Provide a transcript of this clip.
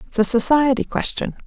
It's a society question.